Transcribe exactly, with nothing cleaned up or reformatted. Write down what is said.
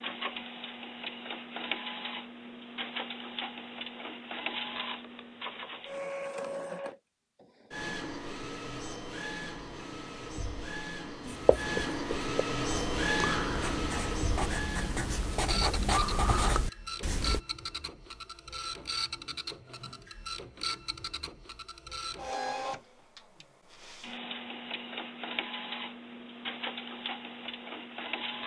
(no speech)